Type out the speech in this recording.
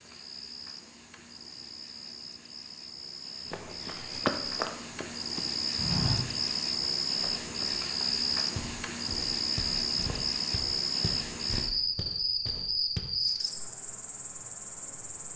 (no speech)